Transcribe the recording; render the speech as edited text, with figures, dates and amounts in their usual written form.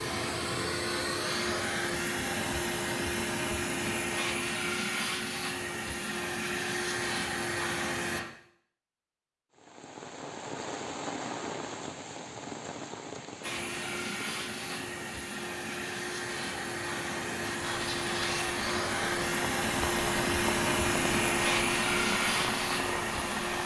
(no speech)